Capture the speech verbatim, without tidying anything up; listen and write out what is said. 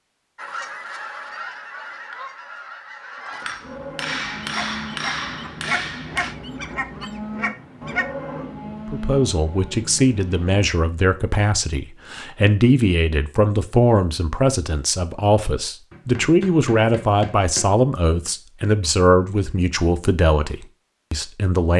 Proposal which exceeded the measure of their capacity and deviated from the forms and precedents of office. The treaty was ratified by solemn oaths and observed with mutual fidelity. In the land